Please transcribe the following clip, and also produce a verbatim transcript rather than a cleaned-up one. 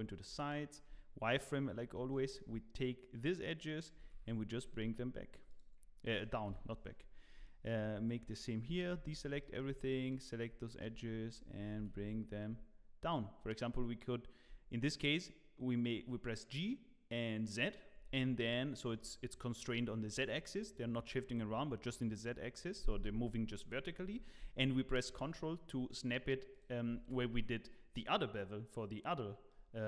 to the sides, wireframe like always, we take these edges and we just bring them back, uh, down, not back. Uh, make the same here, deselect everything, select those edges and bring them down. For example, we could, in this case, we may we press G and Z, and then so it's it's constrained on the Z axis. They're not shifting around, but just in the Z axis, so they're moving just vertically. And we press Control to snap it um, where we did the other bevel for the other